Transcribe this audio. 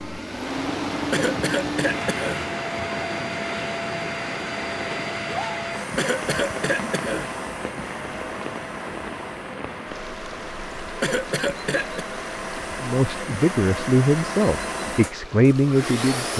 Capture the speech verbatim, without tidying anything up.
Most vigorously himself, exclaiming as he did so,